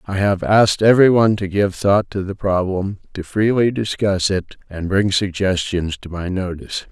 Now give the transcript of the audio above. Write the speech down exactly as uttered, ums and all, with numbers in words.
I have asked everyone to give thought to the problem, to freely discuss it, and bring suggestions to my notice.